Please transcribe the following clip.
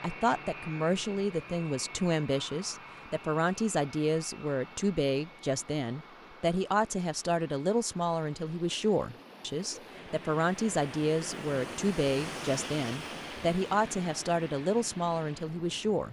I thought that commercially the thing was too ambitious, that Ferrante's ideas were too big just then, that he ought to have started a little smaller until he was sure. That Ferrante's ideas were too big just then, that he ought to have started a little smaller until he was sure.